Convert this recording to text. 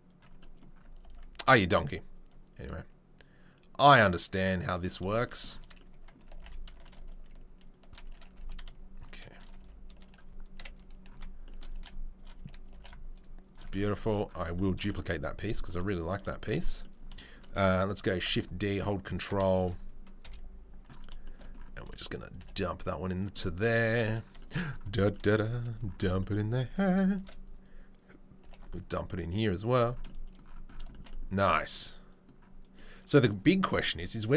Oh, you donkey. Anyway. I understand how this works. Okay. Beautiful. I will duplicate that piece because I really like that piece. Let's go Shift D, hold Control. And we're just going to dump that one into there. Dump it in there. Dump it in here as well. Nice. So the big question is